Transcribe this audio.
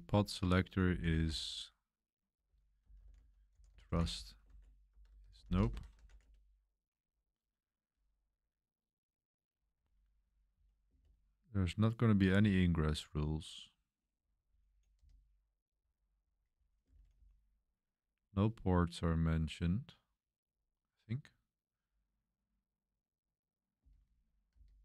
Pod selector is trust is nope. There's not going to be any ingress rules. No ports are mentioned, I think.